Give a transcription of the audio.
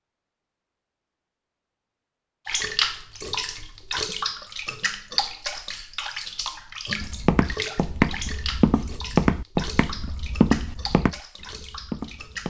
(no speech)